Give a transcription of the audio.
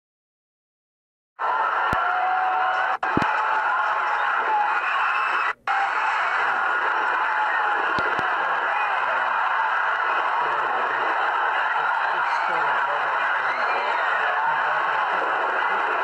(no speech)